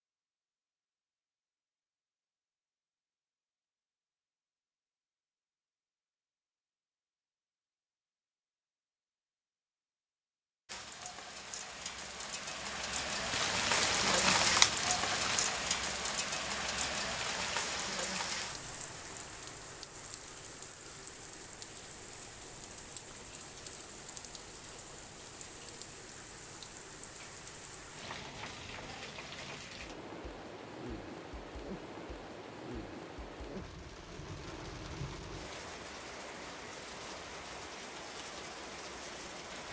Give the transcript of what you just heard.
(no speech)